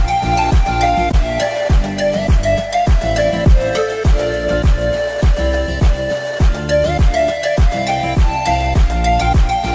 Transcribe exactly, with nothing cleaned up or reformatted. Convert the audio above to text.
(no speech)